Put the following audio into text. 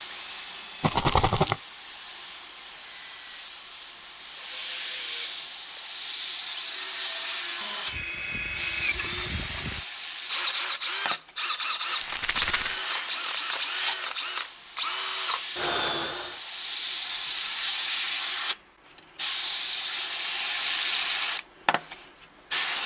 (no speech)